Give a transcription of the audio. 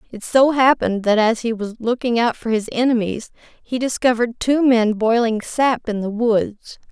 It so happened that as he was looking out for his enemies, he discovered 2 men boiling sap in the woods.